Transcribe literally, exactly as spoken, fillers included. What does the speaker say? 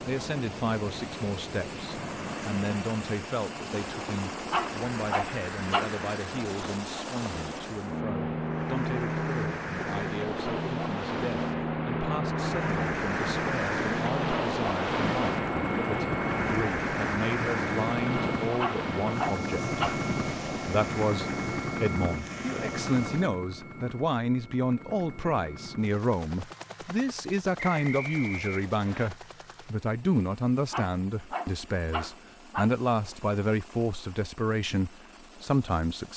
They ascended five or six more steps, and then Dante felt that they took him one by the head and the other by the heels and swung him to and fro. Dante recoiled from the idea of so infamous a death, and passed suddenly from despair to an ardent desire for life and liberty. Grief had made her blind to all but one object. That was Edmond. Your Excellency knows that wine is beyond all price near Rome. This is a kind of usury, banker. But I do not understand. Despairs, and at last, by the very force of desperation, sometimes succeeds.